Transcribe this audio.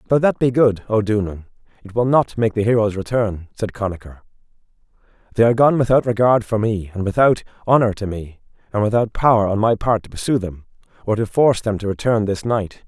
"Though that be good, O Duanan, it will not make the heroes return," said Connachar. "They are gone without regard for me, and without honour to me, and without power on my part to pursue them, or to force them to return this night.